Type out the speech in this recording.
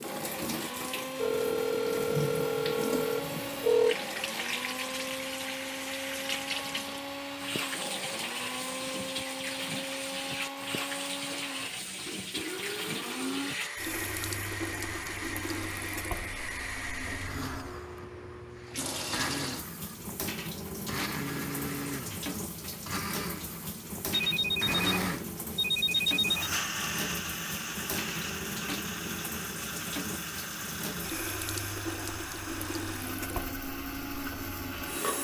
(no speech)